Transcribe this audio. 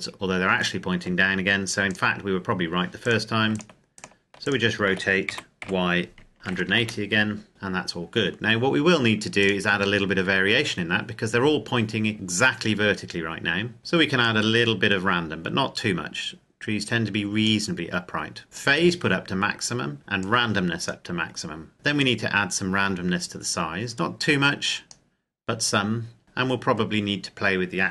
although they're actually pointing down again. So in fact, we were probably right the first time. So we just rotate Y 180 again, and that's all good. Now what we will need to do is add a little bit of variation in that, because they're all pointing exactly vertically right now. So we can add a little bit of random, but not too much. Trees tend to be reasonably upright. Phase put up to maximum and randomness up to maximum. Then we need to add some randomness to the size, not too much, but some. And we'll probably need to play with the